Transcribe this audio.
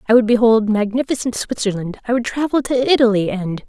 I would behold magnificent Switzerland. I would travel to Italy and